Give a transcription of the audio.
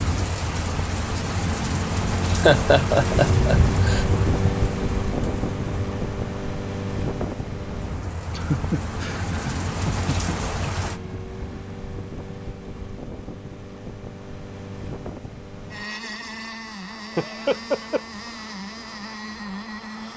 (no speech)